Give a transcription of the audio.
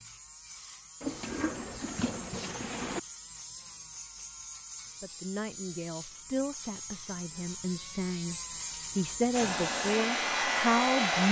But the nightingale still sat beside him and sang. He said as before, "How